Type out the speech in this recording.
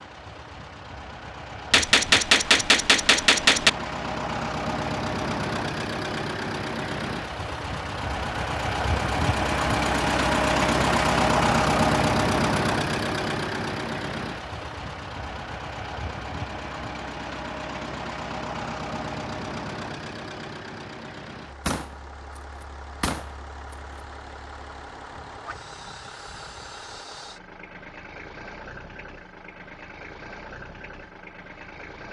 (no speech)